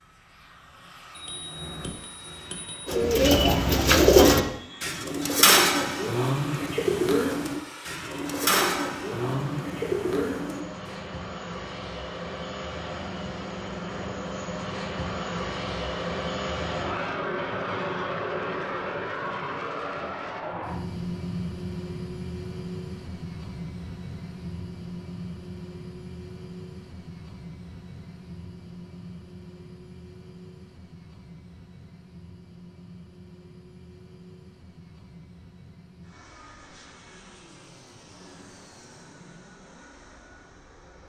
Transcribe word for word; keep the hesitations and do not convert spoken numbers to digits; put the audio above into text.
(no speech)